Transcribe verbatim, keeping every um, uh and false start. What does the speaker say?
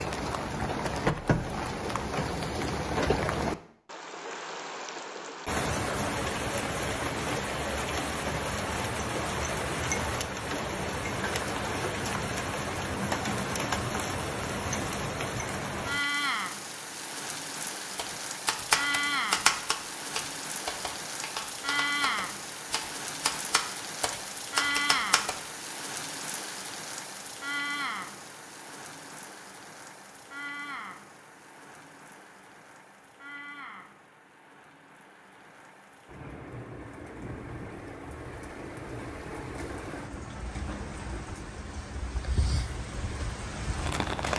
(no speech)